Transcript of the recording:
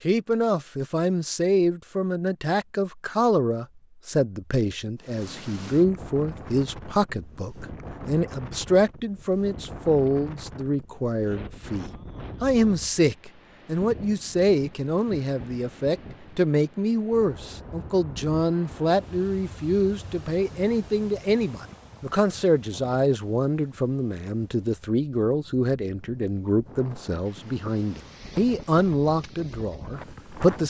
"Cheap enough if I'm saved from an attack of cholera," said the patient, as he drew forth his pocket book and abstracted from its folds the required fee. "I am sick, and what you say can only have the effect to make me worse. Uncle John flatly refused to pay anything to anybody." The concierge's eyes wandered from the man to the three girls who had entered and grouped themselves behind him. He unlocked a drawer, put the